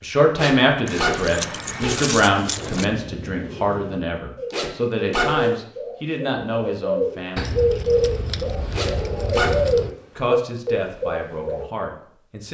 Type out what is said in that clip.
A short time after this threat, Mr. Brown commenced to drink harder than ever, so that at times he did not know his own family. Caused his death by a broken heart, and since